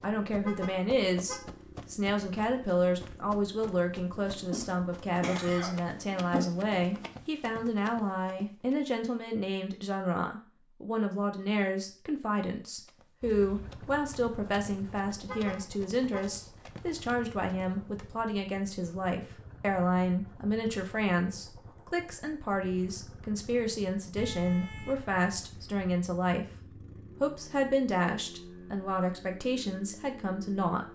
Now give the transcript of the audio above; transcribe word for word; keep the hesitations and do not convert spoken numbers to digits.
I don't care who the man is. Snails and caterpillars always will lurk in close to the stump of cabbages in a tantalizing way. He found an ally in a gentleman named Genre, one of Laudonniere's confidants, who, while still professing fast adherence to his interests, is charged by him with plotting against his life. Caroline, a miniature France, cliques and parties, conspiracy and sedition were fast stirring into life. Hopes had been dashed, and wild expectations had come to naught.